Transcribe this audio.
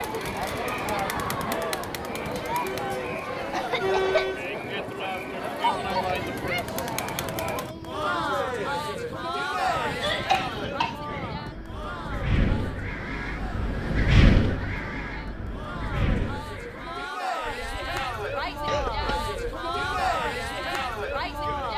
(no speech)